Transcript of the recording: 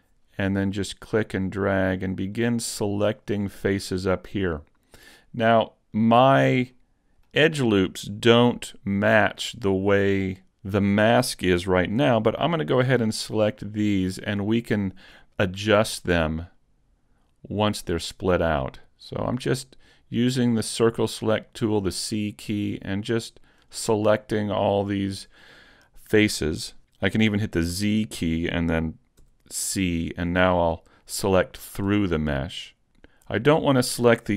and then just click and drag and begin selecting faces up here. Now, my edge loops don't match the way the mask is right now, but I'm going to go ahead and select these, and we can adjust them once they're split out. So I'm just using the circle select tool, the C key, and just selecting all these faces. I can even hit the Z key and then C, and now I'll select through the mesh. I don't want to select the